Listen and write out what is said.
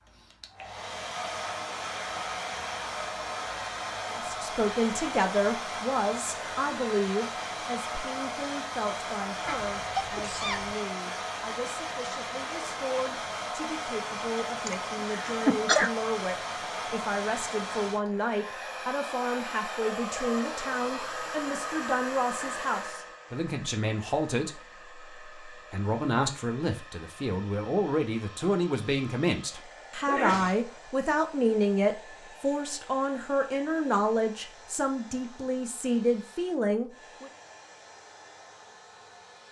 Spoken together was, I believe, as painfully felt by her as by me. I was sufficiently restored to be capable of making the journey to Lerwick if I rested for one night at a farm halfway between the town and Mr. Dunross's house. The Lincolnshire men halted, and Robin asked for a lift to the field where already the tourney was being commenced. Had I, without meaning it, forced on her inner knowledge some deeply seated feeling